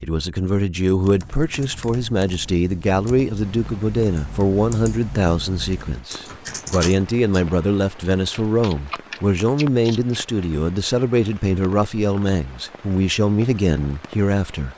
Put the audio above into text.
It was a converted Jew who had purchased for His Majesty the gallery of the Duke of Modena for 100,000 sequins. Guarienti and my brother left Venice for Rome, where Jean remained in the studio of the celebrated painter Raphael Mengs, whom we shall meet again hereafter.